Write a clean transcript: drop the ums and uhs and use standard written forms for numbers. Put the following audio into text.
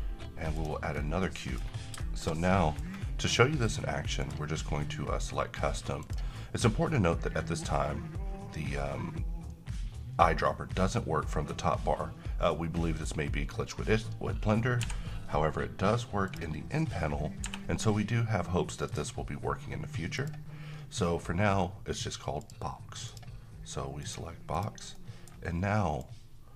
and we will add another cube. So now, to show you this in action, we're just going to select custom. It's important to note that at this time, the eyedropper doesn't work from the top bar. We believe this may be a glitch with Blender. However, it does work in the end panel, and so we do have hopes that this will be working in the future. So for now, it's just called box. So we select box, and now